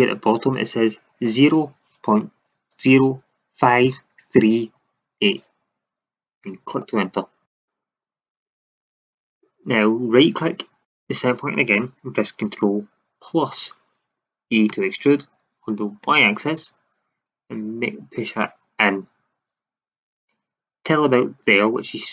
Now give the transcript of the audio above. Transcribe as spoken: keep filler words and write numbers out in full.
Here at bottom it says zero point zero five three eight and click to enter. Now right click the center point again and press Control plus E to extrude on the Y axis and make, push that in till about there, which is